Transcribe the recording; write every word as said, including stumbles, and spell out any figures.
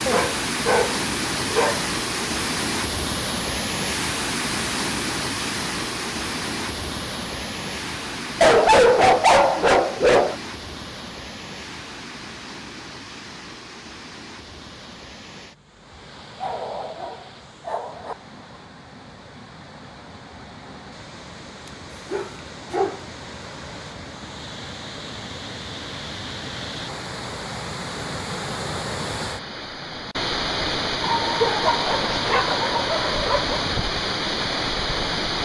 (no speech)